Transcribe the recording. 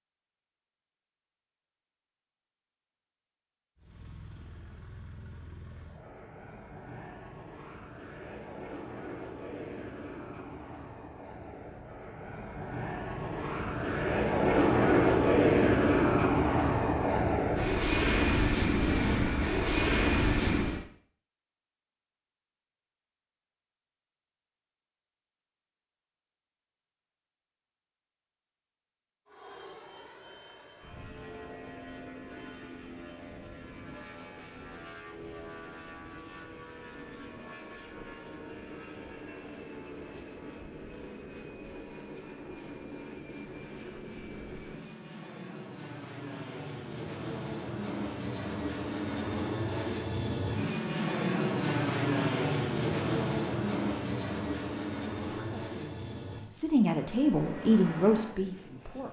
Sitting at a table eating roast beef